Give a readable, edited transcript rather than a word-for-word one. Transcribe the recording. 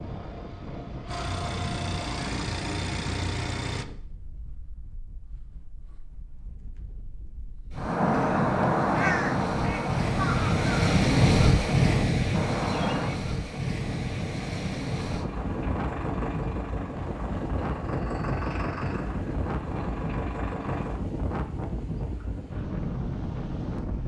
(no speech)